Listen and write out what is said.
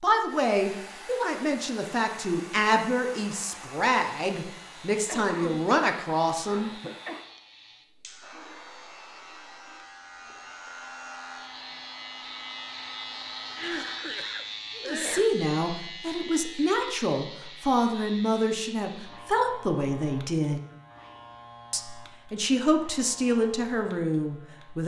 By the way, you might mention the fact to Abner E. Spragg next time you run across him. You see now that it was natural Father and Mother should have felt the way they did. And she hoped to steal into her room